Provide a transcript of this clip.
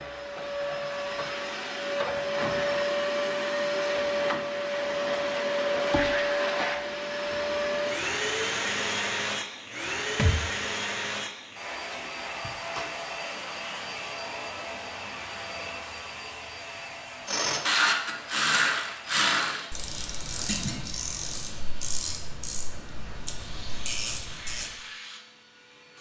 (no speech)